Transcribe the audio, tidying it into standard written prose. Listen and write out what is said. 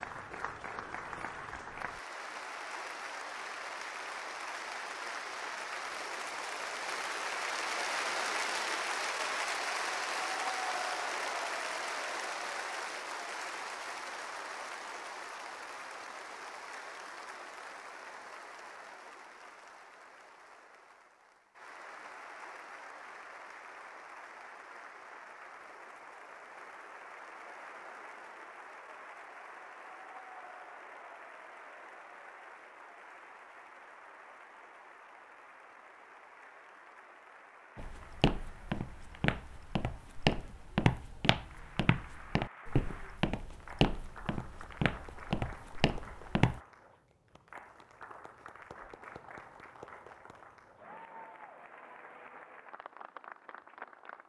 (no speech)